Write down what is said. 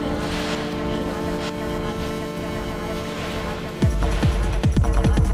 (no speech)